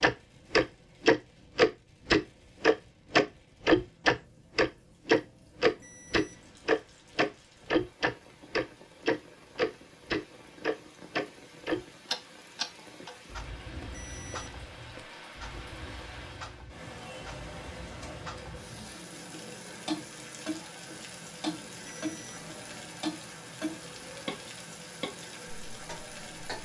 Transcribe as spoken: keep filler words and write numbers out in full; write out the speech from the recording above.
(no speech)